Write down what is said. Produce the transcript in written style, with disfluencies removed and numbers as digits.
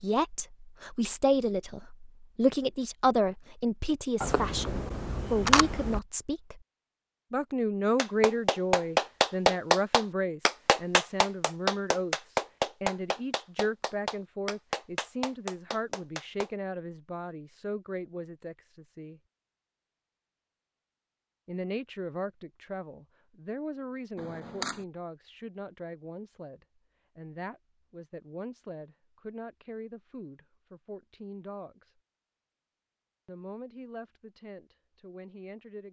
Yet, we stayed a little, looking at each other in piteous fashion, for we could not speak. Buck knew no greater joy than that rough embrace and the sound of murmured oaths, and at each jerk back and forth it seemed that his heart would be shaken out of his body, so great was its ecstasy. In the nature of Arctic travel, there was a reason why 14 dogs should not drag one sled, and that was that one sled could not carry the food for 14 dogs. The moment he left the tent to when he entered it